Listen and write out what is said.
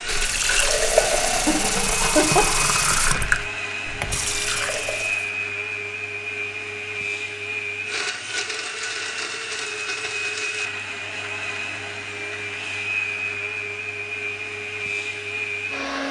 (no speech)